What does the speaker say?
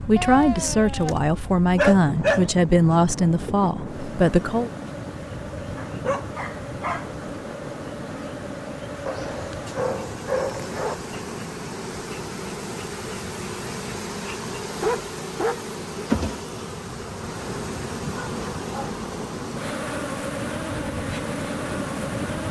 We tried to search a while for my gun, which had been lost in the fall, but the cold...